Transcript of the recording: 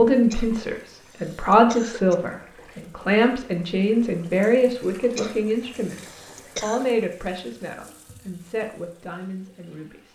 golden pincers and prods of silver, and clamps and chains and various wicked-looking instruments, all made of precious metals and set with diamonds and rubies.